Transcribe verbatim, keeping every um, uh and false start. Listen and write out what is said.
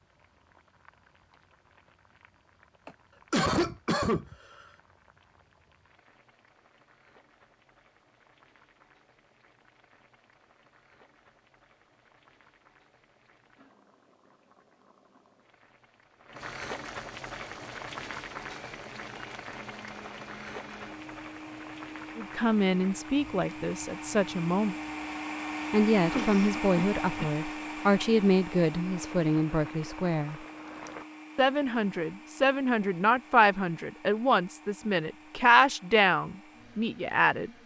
Come in and speak like this at such a moment. And yet, from his boyhood upward, Archie had made good his footing in Berkeley Square. Seven hundred, seven hundred, not five hundred, at once this minute, cash down, Mitya added.